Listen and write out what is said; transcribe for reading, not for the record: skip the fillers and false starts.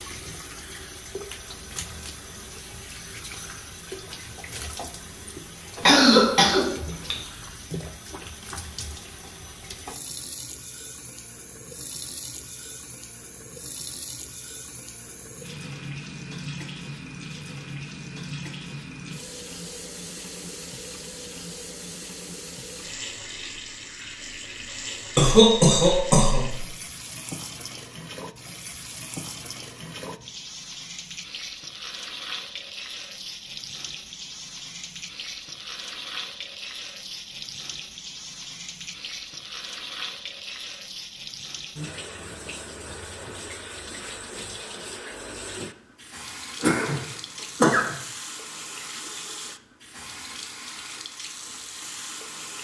(no speech)